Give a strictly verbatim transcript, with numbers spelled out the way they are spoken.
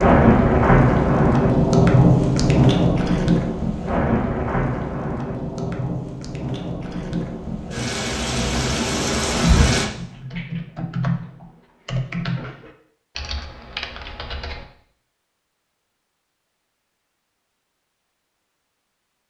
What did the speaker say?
(no speech)